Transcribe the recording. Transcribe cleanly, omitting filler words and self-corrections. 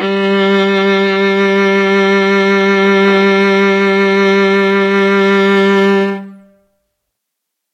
(no speech)